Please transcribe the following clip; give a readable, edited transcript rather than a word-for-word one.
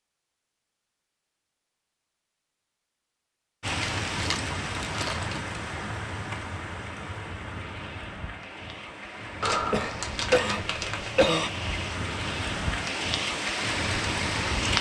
(no speech)